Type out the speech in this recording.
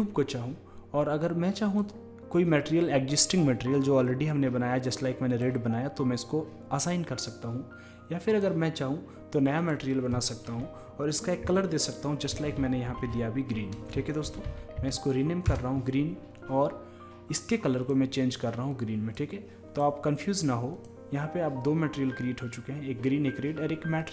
को चाहूँ, और अगर मैं चाहूँ कोई मटेरियल, एग्जिस्टिंग मटेरियल जो ऑलरेडी हमने बनाया, जस्ट लाइक मैंने रेड बनाया, तो मैं इसको असाइन कर सकता हूँ। या फिर अगर मैं चाहूँ तो नया मटेरियल बना सकता हूँ और इसका एक कलर दे सकता हूँ, जस्ट लाइक मैंने यहाँ पे दिया अभी ग्रीन। ठीक है दोस्तों, मैं इसको रीनेम कर रहा हूँ ग्रीन और इसके कलर को मैं चेंज कर रहा हूँ ग्रीन में। ठीक है, तो आप कंफ्यूज ना हो, यहाँ पे आप 2 मटेरियल क्रिएट हो चुके हैं, एक ग्रीन एक रेड, और एक मैटर